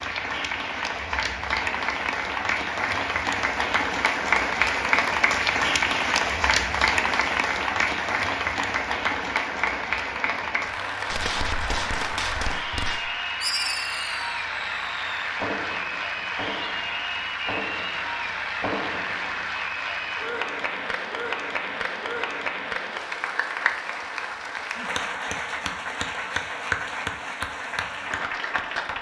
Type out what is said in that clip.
(no speech)